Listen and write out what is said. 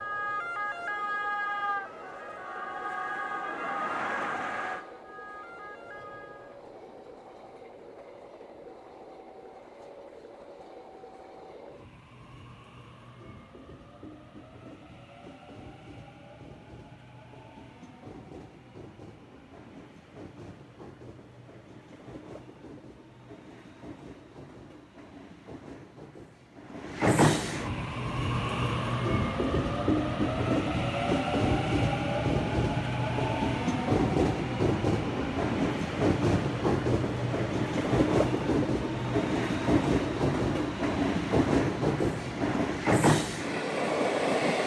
(no speech)